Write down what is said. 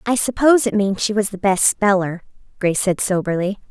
I suppose it means she was the best speller, Grace said soberly.